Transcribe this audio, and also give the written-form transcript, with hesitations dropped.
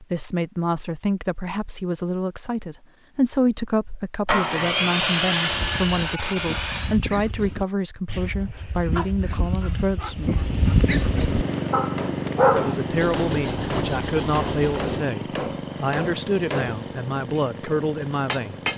This made the master think that perhaps he was a little excited, and so he took up a copy of the Red Mountain Bend from one of the tables and tried to recover his composure by reading the column advertisement. It was a terrible meeting, which I could not fail to take. I understood it now, and my blood curdled in my veins.